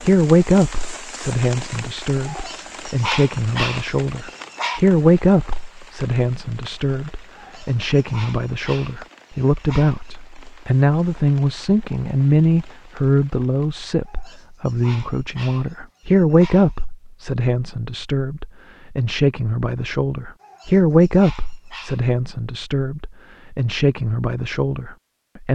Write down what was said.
"Here, wake up," said Hansen, disturbed, and shaking her by the shoulder. "Here, wake up," said Hansen, disturbed, and shaking her by the shoulder. He looked about, and now the thing was sinking, and Minnie heard the low sip of the encroaching water. "Here, wake up," said Hansen, disturbed, and shaking her by the shoulder. "Here, wake up," said Hansen, disturbed, and shaking her by the shoulder.